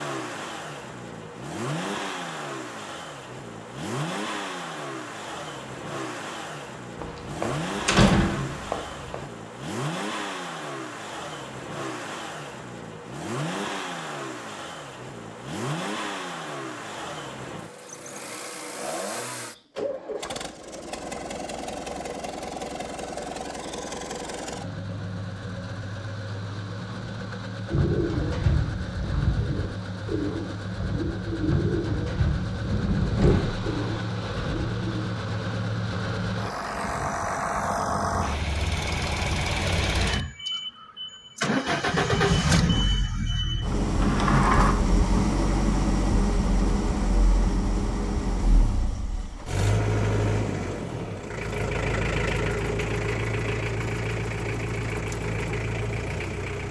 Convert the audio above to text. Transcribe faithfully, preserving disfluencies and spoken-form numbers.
(no speech)